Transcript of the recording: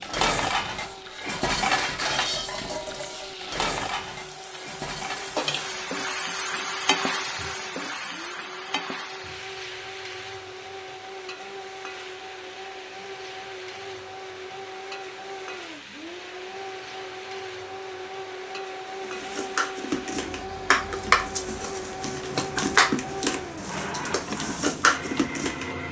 (no speech)